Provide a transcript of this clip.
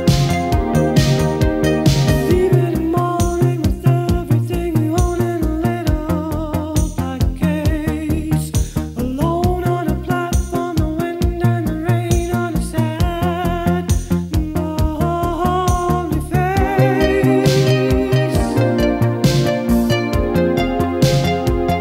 (no speech)